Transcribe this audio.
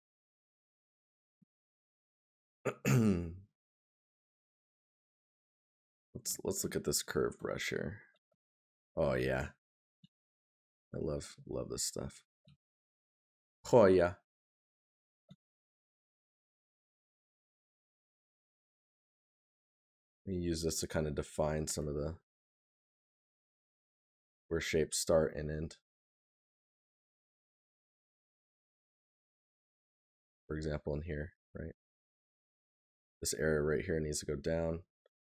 Let's look at this curve brush here. Oh yeah, I love this stuff. Oh yeah. We use this to kind of define some of the where shapes start and end. For example, in here, right? This area right here needs to go down.